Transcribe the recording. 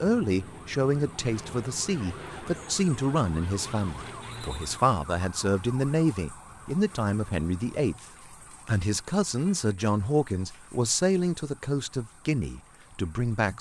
early showing a taste for the sea that seemed to run in his family, for his father had served in the Navy in the time of Henry VIII, and his cousin, Sir John Hawkins, was sailing to the coast of Guinea to bring back